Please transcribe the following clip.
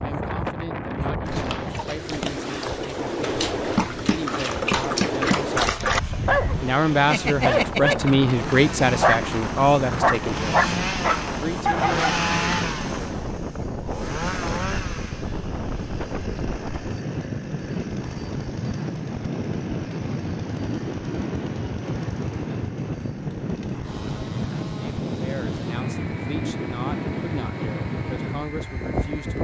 I'm confident I'm not going to fight for an Now our ambassador has expressed to me his great satisfaction with all that has taken place. Great Naval Affairs announced that the fleet should not and could not go because Congress would refuse to